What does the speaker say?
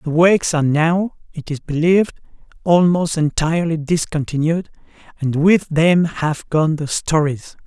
The works are now, it is believed, almost entirely discontinued, and with them have gone the stories.